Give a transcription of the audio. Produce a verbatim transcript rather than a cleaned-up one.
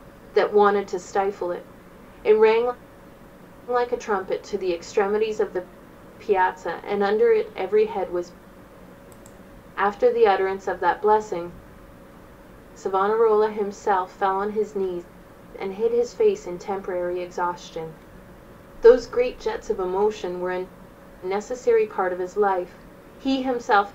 that wanted to stifle it. It rang like a trumpet to the extremities of the piazza, and under it every head was. After the utterance of that blessing, Savonarola himself fell on his knees and hid his face in temporary exhaustion. Those great jets of emotion were a necessary part of his life. He himself